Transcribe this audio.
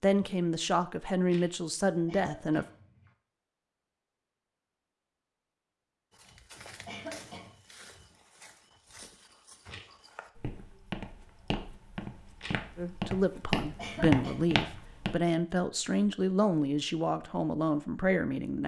Then came the shock of Henry Mitchell's sudden death and of... to live upon, been a relief. But Anne felt strangely lonely as she walked home alone from prayer meeting the